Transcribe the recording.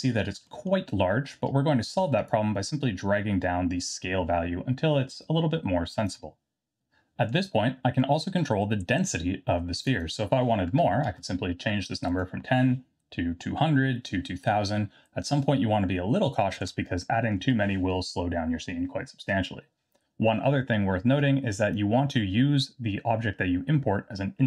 see that it's quite large, but we're going to solve that problem by simply dragging down the scale value until it's a little bit more sensible. At this point, I can also control the density of the sphere. So if I wanted more, I could simply change this number from 10 to 200 to 2000. At some point, you want to be a little cautious because adding too many will slow down your scene quite substantially. One other thing worth noting is that you want to use the object that you import as an